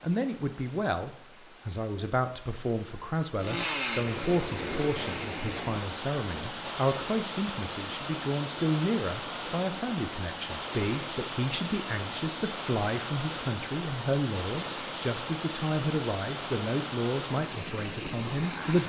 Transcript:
And then it would be well, as I was about to perform for Crasweller so important a portion of his final ceremony, our close intimacy should be drawn still nearer by a family connection. B, that he should be anxious to fly from his country and her laws, just as the time had arrived when those laws might operate upon him for the